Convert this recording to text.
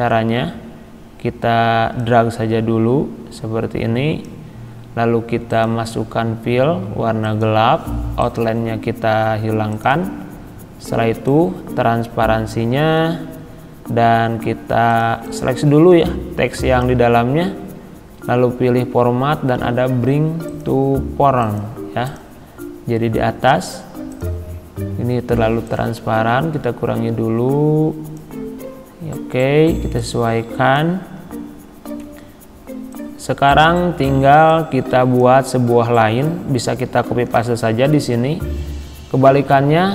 Caranya kita drag saja dulu seperti ini, lalu kita masukkan fill warna gelap, outline-nya kita hilangkan. Setelah itu transparansinya, dan kita seleksi dulu ya teks yang di dalamnya, lalu pilih format dan ada bring to front ya. Jadi di atas ini terlalu transparan, kita kurangi dulu. Oke, kita sesuaikan. Sekarang tinggal kita buat sebuah line, bisa kita copy paste saja di sini. Kebalikannya,